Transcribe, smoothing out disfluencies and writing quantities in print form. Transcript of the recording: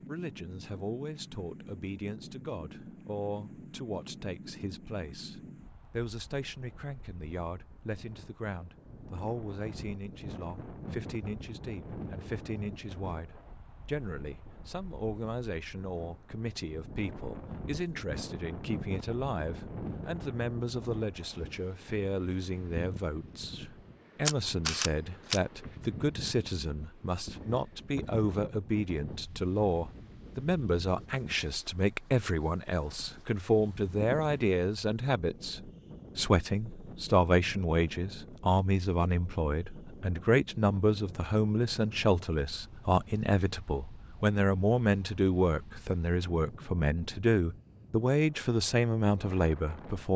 Religions have always taught obedience to God, or to what takes His place. There was a stationary crank in the yard, let into the ground. The hole was 18 inches long, 15 inches deep, and 15 inches wide. Generally, some organisation or committee of people is interested in keeping it alive, and the members of the legislature fear losing their votes. Emerson said that the good citizen must not be over-obedient to law. The members are anxious to make everyone else conform to their ideas and habits. Sweating, starvation wages, armies of unemployed, and great numbers of the homeless and shelterless are inevitable when there are more men to do work than there is work for men to do. The wage for the same amount of labour performed